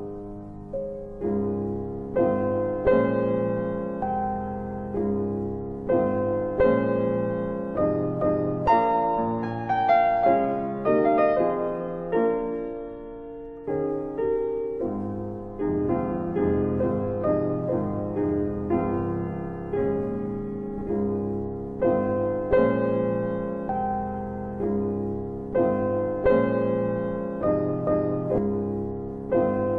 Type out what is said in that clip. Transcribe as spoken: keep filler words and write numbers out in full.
(no speech)